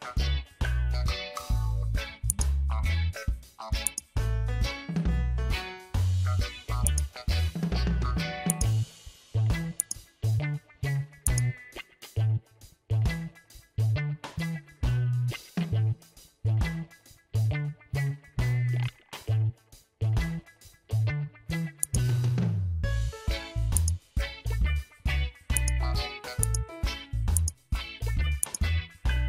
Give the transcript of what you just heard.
(no speech)